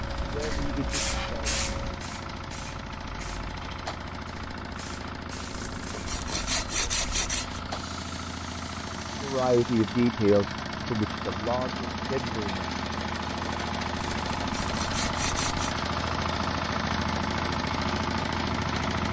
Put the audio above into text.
Where will you be taking guys? Variety of details from which the largest genuine